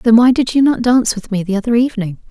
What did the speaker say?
Then why did you not dance with me the other evening?